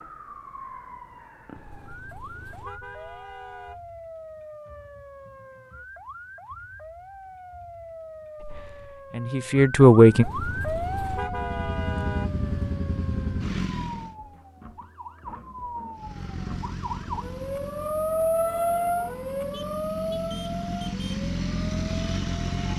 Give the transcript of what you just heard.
And he feared to awaken.